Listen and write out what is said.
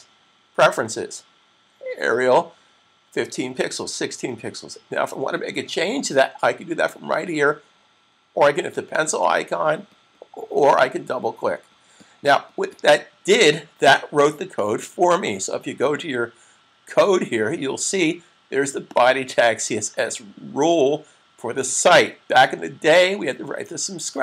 Preferences. Arial, 15 pixels, 16 pixels. Now if I want to make a change to that, I can do that from right here, or I can hit the pencil icon, or I can double click. Now what that did, that wrote the code for me. So if you go to your code here, you'll see there's the body tag CSS rule for the site. Back in the day, we had to write this from scratch.